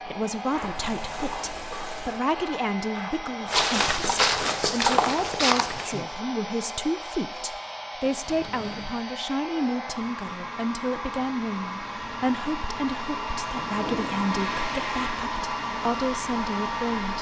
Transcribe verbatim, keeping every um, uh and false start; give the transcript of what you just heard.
It was a rather tight fit, but Raggedy Andy wiggled and twisted until all the dolls could see of him were his two feet. They stayed out upon the shiny new tin gutter until it began raining, and hoped and hoped that Raggedy Andy could get back up. All day Sunday it rained,